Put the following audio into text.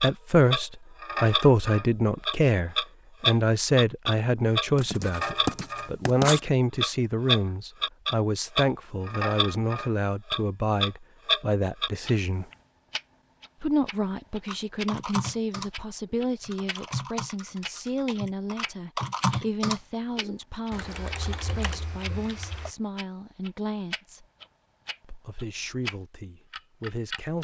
At first I thought I did not care, and I said I had no choice about it, but when I came to see the rooms, I was thankful that I was not allowed to abide by that decision. She could not write because she could not conceive of the possibility of expressing sincerely in a letter even 1,000th part of what she expressed by voice, smile, and glance. Of his shrievalty, with his countenance